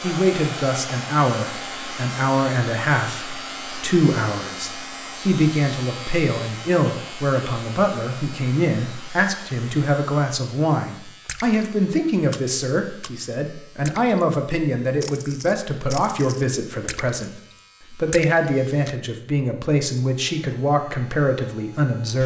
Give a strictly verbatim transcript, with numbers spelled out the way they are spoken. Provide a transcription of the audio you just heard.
He waited thus an hour, an hour and a half, two hours. He began to look pale and ill, whereupon the butler, who came in, asked him to have a glass of wine. "I have been thinking of this, sir," he said, "and I am of opinion that it would be best to put off your visit for the present." But they had the advantage of being a place in which she could walk comparatively unobserved.